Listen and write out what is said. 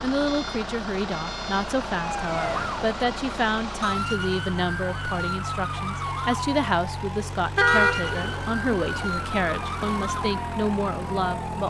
and the little creature hurried off, not so fast, however, but that she found time to leave a number of parting instructions as to the house with the Scotch caretaker on her way to her carriage. One must think no more of love, but